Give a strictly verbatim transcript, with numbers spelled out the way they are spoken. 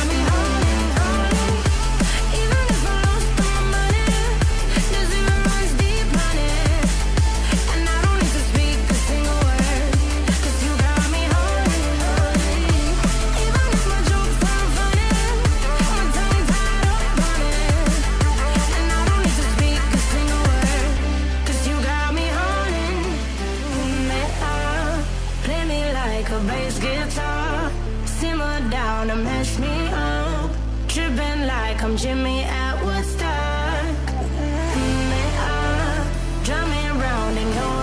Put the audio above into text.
A bass guitar, simmer down and mess me up, tripping like I'm Jimmy at Woodstock.